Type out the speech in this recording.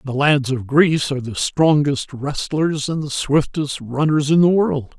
The lads of Greece are the strongest wrestlers and the swiftest runners in the world.